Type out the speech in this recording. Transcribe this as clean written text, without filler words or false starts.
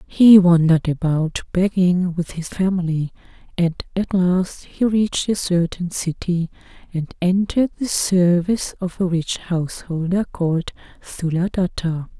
He wondered about begging with his family, and at last he reached a certain city and entered the service of a rich householder called Sthuladatta.